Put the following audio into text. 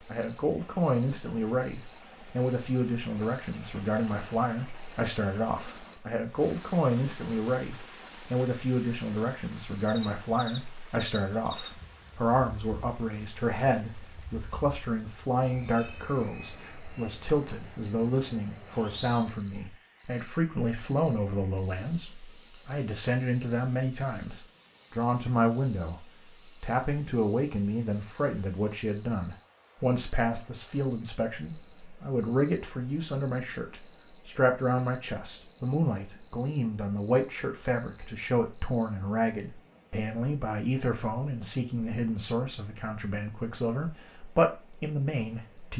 I had a gold coin instantly right, and with a few additional directions regarding my flyer, I started off. I had a gold coin instantly right, and with a few additional directions regarding my flyer, I started off. Her arms were upraised, her head, with clustering, flying dark curls, was tilted as though listening for a sound from me. I had frequently flown over the lowlands. I had descended into them many times, drawn to my window, tapping to awaken me, then frightened at what she had done. Once past this field inspection, I would rig it for use under my shirt, strapped around my chest. The moonlight gleamed on the white shirt fabric to show it torn and ragged. Occasionally by etherphone in seeking the hidden source of the contraband quicksilver, but in the main